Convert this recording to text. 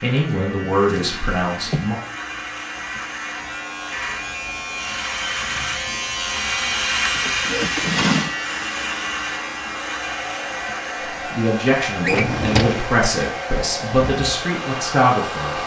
In England, the word is pronounced "muck". The objectionable and repressive, but the discreet lexicographer